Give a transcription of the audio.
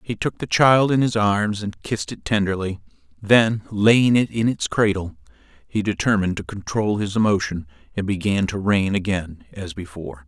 He took the child in his arms and kissed it tenderly. Then, laying it in its cradle, he determined to control his emotion and began to reign again as before.